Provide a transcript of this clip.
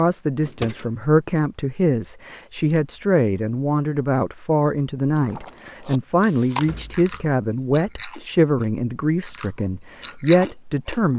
Across the distance from her camp to his, she had strayed and wandered about far into the night, and finally reached his cabin, wet, shivering, and grief-stricken, yet determined